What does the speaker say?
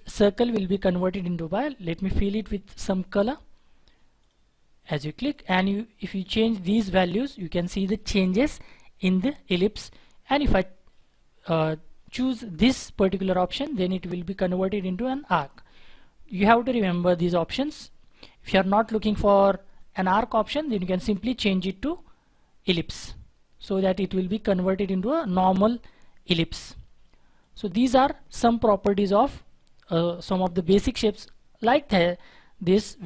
circle will be converted into bar. Let me fill it with some color. As you click and if you change these values, you can see the changes in the ellipse. And if I choose this particular option, then it will be converted into an arc. You have to remember these options. If you are not looking for an arc option, then you can simply change it to ellipse, so that it will be converted into a normal ellipse. So these are some properties of some of the basic shapes like this.